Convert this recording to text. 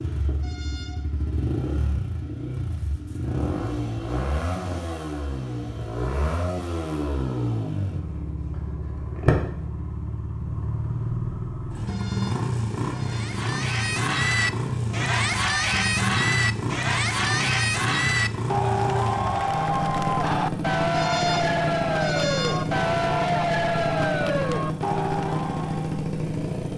(no speech)